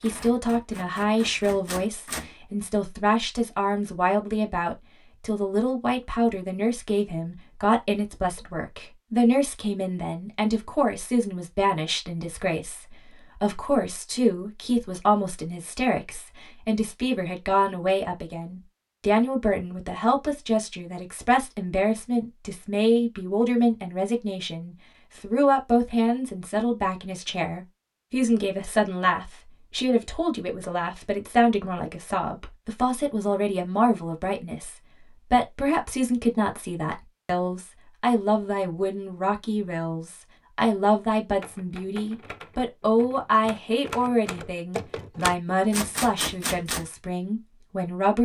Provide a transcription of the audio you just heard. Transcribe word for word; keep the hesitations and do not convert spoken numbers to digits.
He still talked in a high, shrill voice, and still thrashed his arms wildly about, till the little white powder the nurse gave him got in its blessed work. The nurse came in then, and of course Susan was banished in disgrace. Of course, too, Keith was almost in hysterics, and his fever had gone away up again. Daniel Burton, with a helpless gesture that expressed embarrassment, dismay, bewilderment, and resignation, threw up both hands and settled back in his chair. Susan gave a sudden laugh. She would have told you it was a laugh, but it sounded more like a sob. The faucet was already a marvel of brightness, but perhaps Susan could not see that. Rills, I love thy wooden, rocky rills. I love thy budsome beauty, but oh, I hate o'er anything thy mud and slush of gentle spring, when rubber